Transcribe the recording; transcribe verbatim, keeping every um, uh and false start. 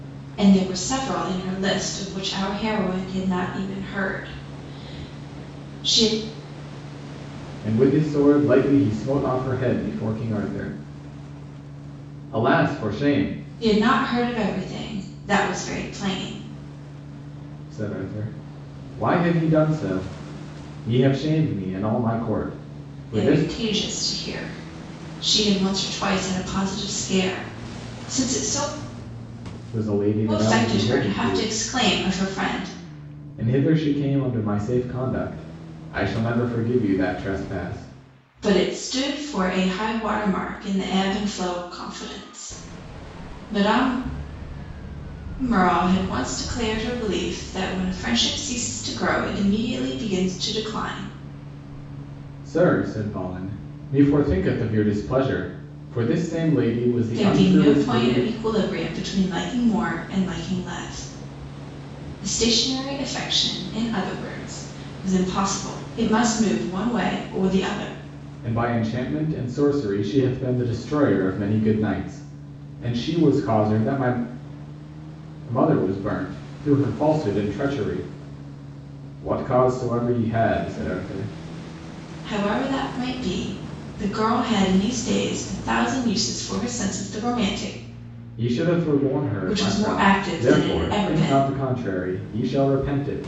and there were several in her list of which our heroine had not even heard. She had, And with his sword lightly he smote off her head before King Arthur. Alas, for shame! She had not heard of everything, that was very plain, said Arthur. Why had he done so? Ye have shamed me and all my court. It was contagious to hear. She had once or twice had a positive scare, since it so was a lady that affected her to have to exclaim of her friend. And hither she came under my safe conduct. I shall never forgive you that trespass. But it stood for a high water mark in the ebb and flow of confidence. Madame Moreau had once declared her belief that when a friendship ceases to grow, it immediately begins to decline. Sir, said Balin, me forethinketh of your displeasure, for this same lady was the There being no point of equilibrium between liking more and liking less. The stationary affection, in other words, was impossible. It must move one way or the other. And by enchantment and sorcery she hath been the destroyer of many good knights. And she was causer that my mother was burnt, through her falsehood and treachery. What cause soever ye had, said Arthur. However that might be, the girl had in these days a thousand uses for her sense of the romantic. Ye should have forewarned her, which was more active than it had ever been. Therefore, think not the contrary, ye shall repent it.